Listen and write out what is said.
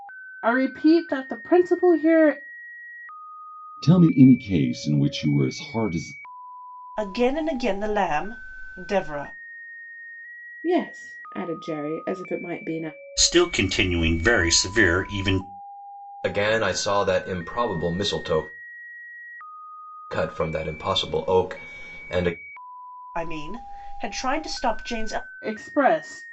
I repeat that the principle here... Tell me any case in which you were as hard as... Again and again the lamb, Deborah. Yes, added Jerry, as if it might be now. Still continuing very severe, even... Again I saw that improbable mistletoe cut from that impossible oak, and had tried to stop Jane's... Express